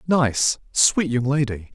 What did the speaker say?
Nice, sweet young lady.